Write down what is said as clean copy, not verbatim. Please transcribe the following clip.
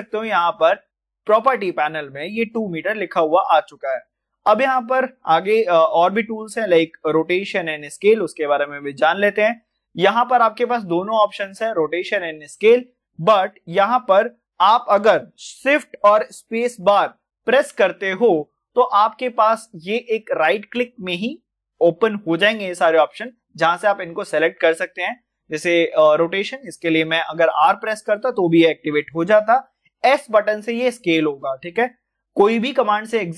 सकते हो यहाँ पर प्रॉपर्टी पैनल में ये 2 मीटर लिखा हुआ आ चुका है। अब यहाँ पर आगे और भी टूल्स हैं लाइक रोटेशन एंड स्केल, उसके बारे में भी जान लेते हैं। यहाँ पर आपके पास दोनों ऑप्शंस है, रोटेशन एंड स्केल, बट यहाँ पर आप अगर शिफ्ट और स्पेस बार प्रेस करते हो तो आपके पास ये एक राइट क्लिक में ही ओपन हो जाएंगे ये सारे ऑप्शन, जहां से आप इनको सेलेक्ट कर सकते हैं। जैसे रोटेशन, इसके लिए मैं अगर R प्रेस करता तो भी एक्टिवेट हो जाता। S बटन से ये स्केल होगा, ठीक है। कोई भी कमांड से